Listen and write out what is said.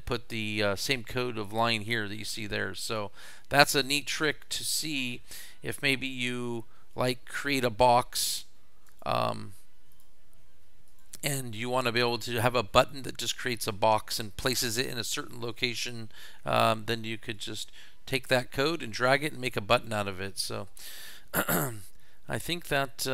put the same code of line here that you see there. So that's a neat trick to see if maybe you like create a box and you want to be able to have a button that just creates a box and places it in a certain location. Then you could just take that code and drag it and make a button out of it. So I think that